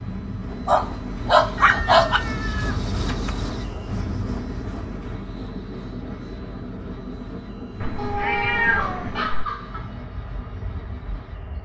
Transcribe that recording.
(no speech)